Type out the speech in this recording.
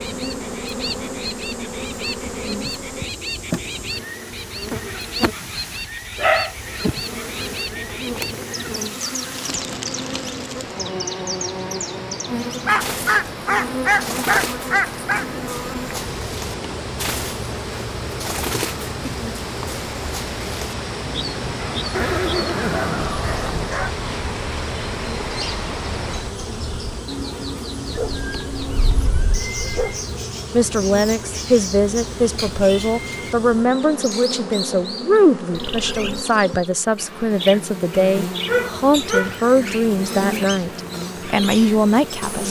Mr. Lennox, his visit, his proposal, the remembrance of which had been so rudely pushed aside by the subsequent events of the day, haunted her dreams that night. And my usual nightcap as